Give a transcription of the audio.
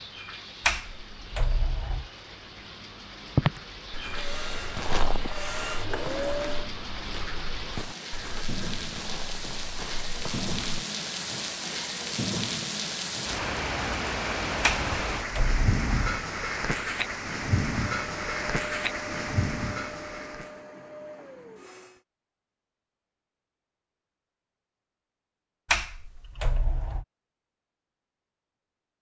(no speech)